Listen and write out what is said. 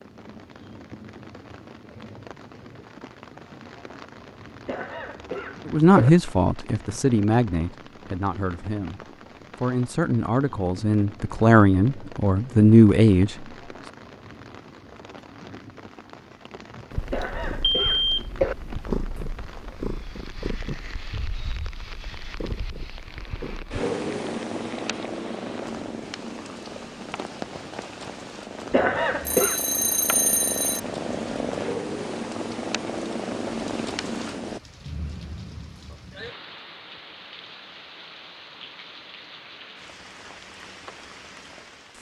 It was not his fault if the city magnate had not heard of him, for in certain articles in the Clarion, or the New Age,